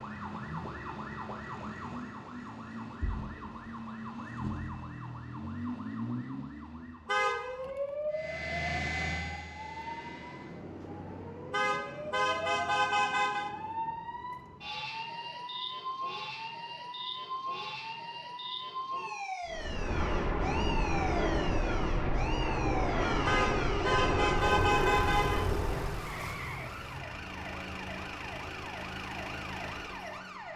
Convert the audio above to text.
(no speech)